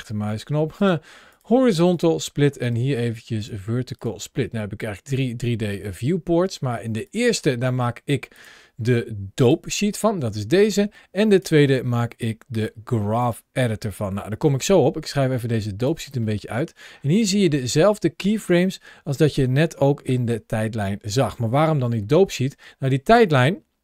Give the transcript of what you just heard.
rechter muisknop. Horizontal split en hier eventjes vertical split. Nu heb ik eigenlijk 3 3D viewports, maar in de eerste daar maak ik de dope sheet van, dat is deze. En de tweede maak ik de graph editor van. Nou, daar kom ik zo op. Ik schrijf even deze dope sheet een beetje uit. En hier zie je dezelfde keyframes als dat je net ook in de tijdlijn zag. Maar waarom dan die dope sheet? Nou, die tijdlijn,